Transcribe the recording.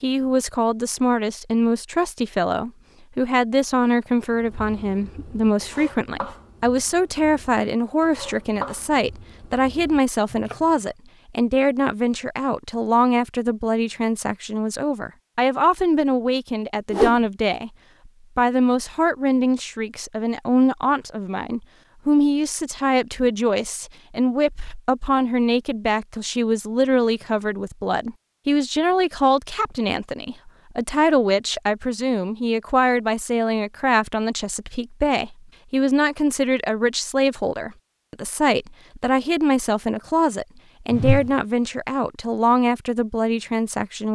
he who was called the smartest and most trusty fellow, who had this honor conferred upon him the most frequently. I was so terrified and horror-stricken at the sight that I hid myself in a closet, and dared not venture out till long after the bloody transaction was over. I have often been awakened at the dawn of day by the most heart-rending shrieks of an own aunt of mine, whom he used to tie up to a joist and whip upon her naked back till she was literally covered with blood. He was generally called Captain Anthony, a title which, I presume, he acquired by sailing a craft on the Chesapeake Bay. He was not considered a rich slaveholder. At the sight that I hid myself in a closet, and dared not venture out till long after the bloody transaction